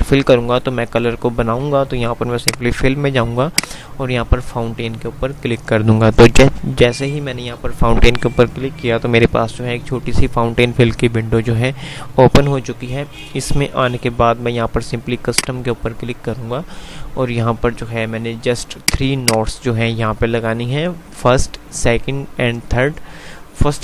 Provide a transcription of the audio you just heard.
Fill करूँगा तो मैं कलर को बनाऊँगा, तो यहाँ पर मैं सिंपली फिल में जाऊँगा और यहाँ पर फाउंटेन के ऊपर क्लिक कर दूँगा। तो जैसे ही मैंने यहाँ पर फाउंटेन के ऊपर क्लिक किया तो मेरे पास जो है एक छोटी सी फाउंटेन फिल की विंडो जो है ओपन हो चुकी है। इसमें आने के बाद मैं यहाँ पर सिंपली कस्टम के ऊपर क्लिक करूँगा और यहाँ पर जो है मैंने जस्ट 3 नोट्स जो है यहाँ पर लगानी है, first, second and third. First